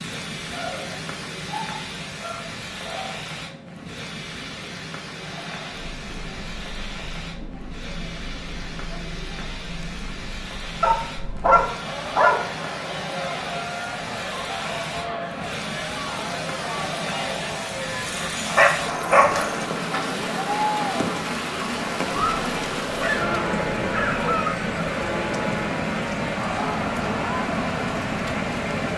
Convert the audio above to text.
(no speech)